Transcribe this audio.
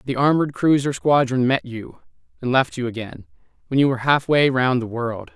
The armored cruiser squadron met you, and left you again, when you were halfway round the world.